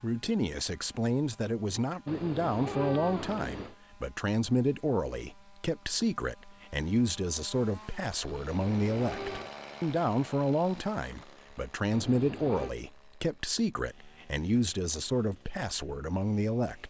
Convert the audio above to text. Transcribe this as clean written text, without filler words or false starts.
Rutinius explains that it was not written down for a long time, but transmitted orally, kept secret, and used as a sort of password among the elect. Written down for a long time, but transmitted orally, kept secret, and used as a sort of password among the elect.